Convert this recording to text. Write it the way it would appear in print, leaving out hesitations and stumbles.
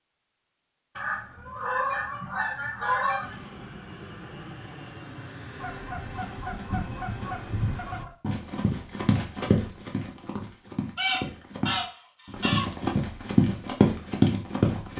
(no speech)